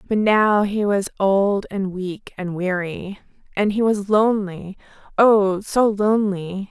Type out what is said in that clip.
But now he was old and weak and weary, and he was lonely, oh, so lonely,